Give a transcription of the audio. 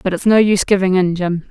But it's no use giving in, Jim.